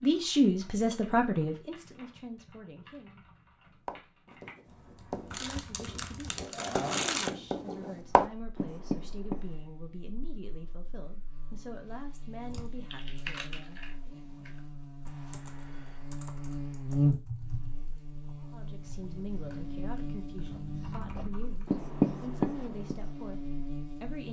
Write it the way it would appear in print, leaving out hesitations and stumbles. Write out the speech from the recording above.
These shoes possess the property of instantly transporting him to where he wishes to be. Any wish as regards time or place or state of being will be immediately fulfilled, and so at last man will be happy here and there. Objects seem to mingle in chaotic confusion, thought for years. When suddenly they step forth, every